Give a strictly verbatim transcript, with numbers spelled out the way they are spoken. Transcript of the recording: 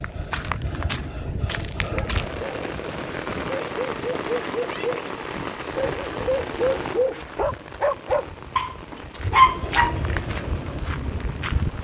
(no speech)